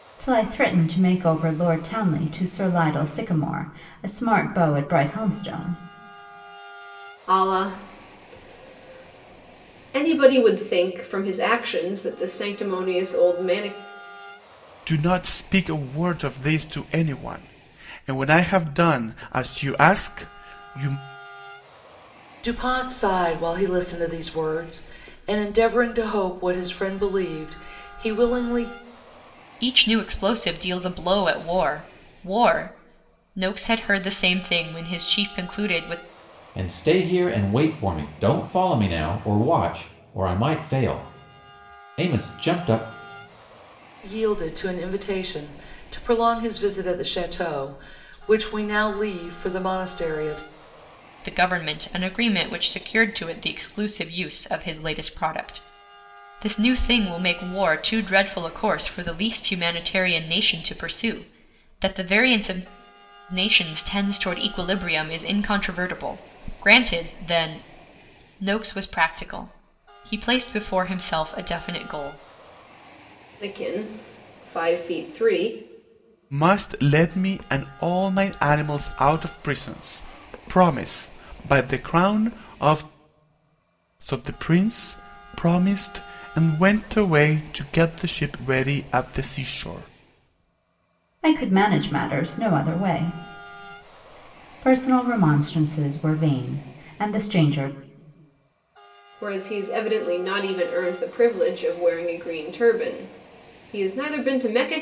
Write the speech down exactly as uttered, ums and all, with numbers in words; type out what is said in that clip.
till I threatened to make over Lord Townly to Sir Lydell Sycamore, a smart beau at Brighthelmstone. Allah. Anybody would think from his actions that the sanctimonious old manic... Do not speak a word of this to anyone, and when I have done as you ask, you... Dupont sighed while he listened to these words, and endeavoring to hope what his friend believed, he willingly... Each new explosive deals a blow at war. War. Noakes had heard the same thing when his chief concluded with... And stay here and wait for me. Don't follow me now, or watch, or I might fail. Amos jumped up, yielded to an invitation to prolong his visit at the chateau, which we now leave for the monastery of... The government, an agreement which secured to it the exclusive use of his latest product. This new thing will make war too dreadful a course for the least humanitarian nation to pursue. That the variance of nations tends toward equilibrium is incontrovertible. Granted, then... Noakes was practical. He placed before himself a definite goal. Anakin, five feet three, must let me and all my animals out of prisons. Promise, by the crown of... So the prince promised and went away to get the ship ready at the seashore. I could manage matters no other way. Personal remonstrances were vain, and the stranger... Whereas he's evidently not even earned the privilege of wearing a green turban. He has neither been to Mecca